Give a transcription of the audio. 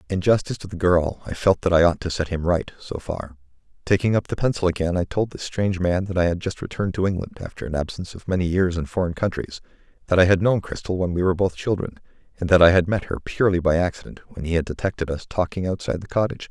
In justice to the girl, I felt that I ought to set him right so far. Taking up the pencil again, I told this strange man that I had just returned to England after an absence of many years in foreign countries, that I had known Crystal when we were both children, and that I had met her purely by accident when he had detected us talking outside the cottage.